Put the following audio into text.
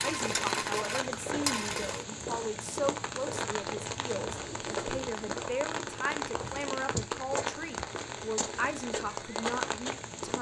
Eisenbach, however, had seen Hugo and followed so closely at his heels that Peter had barely time to clamber up a tall tree, where Eisenbach could not reach